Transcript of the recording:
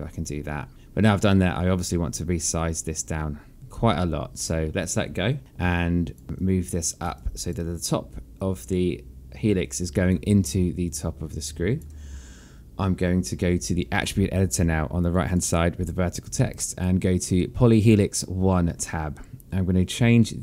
I can do that. But now I've done that, I obviously want to resize this down quite a lot. So let's let go and move this up so that the top of the helix is going into the top of the screw. I'm going to go to the attribute editor now on the right hand side with the vertical text and go to Polyhelix 1 tab. I'm going to change